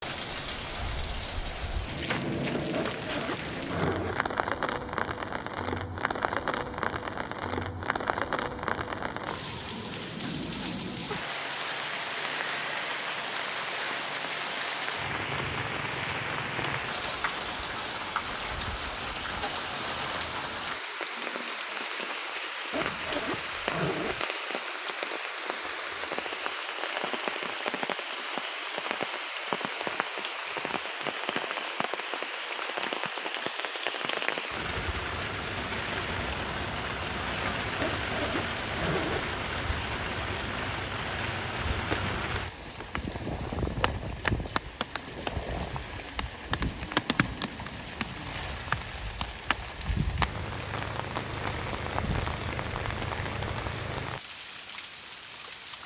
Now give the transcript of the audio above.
(no speech)